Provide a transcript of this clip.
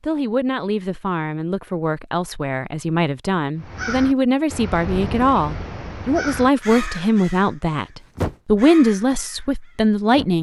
Though he would not leave the farm and look for work elsewhere, as he might have done, then he would never see Barbaik at all. And what was life worth to him without that? The wind is less swift than the lightning.